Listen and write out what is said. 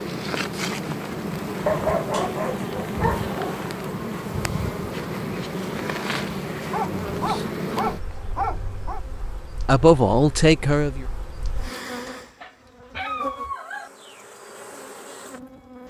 Above all, take care of your...